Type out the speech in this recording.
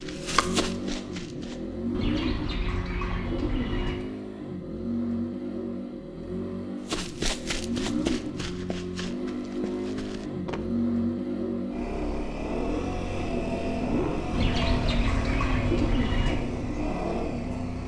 (no speech)